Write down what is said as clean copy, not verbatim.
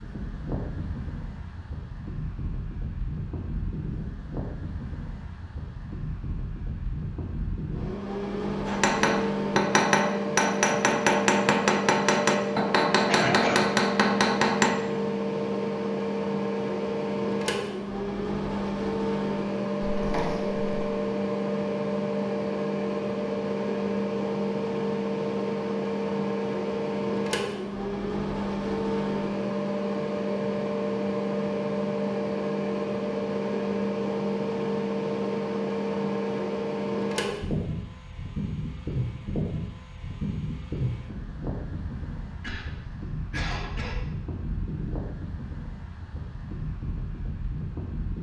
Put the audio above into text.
(no speech)